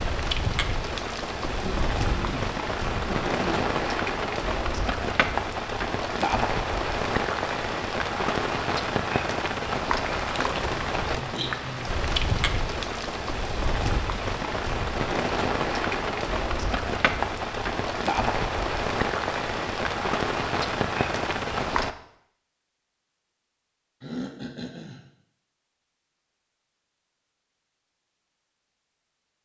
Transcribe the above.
(no speech)